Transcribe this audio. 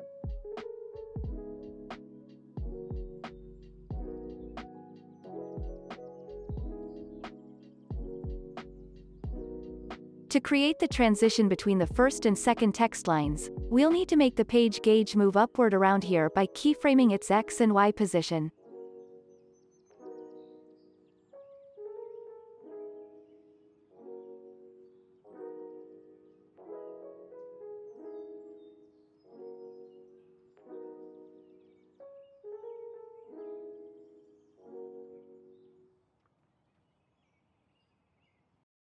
To create the transition between the first and second text lines, we'll need to make the page gauge move upward around here by keyframing its X and Y position.